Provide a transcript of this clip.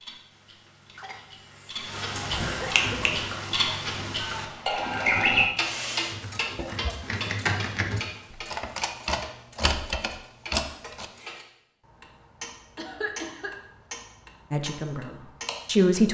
Magic umbrella. Choose. He